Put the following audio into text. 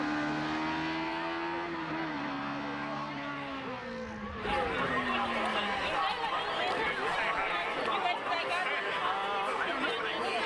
(no speech)